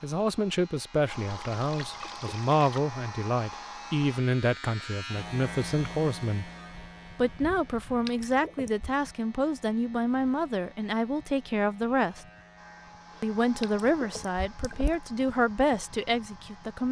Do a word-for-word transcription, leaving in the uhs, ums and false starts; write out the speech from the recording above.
His horsemanship, especially after House, was a marvel and delight, even in that country of magnificent horsemen. But now perform exactly the task imposed on you by my mother, and I will take care of the rest. We went to the riverside, prepared to do her best to execute the command.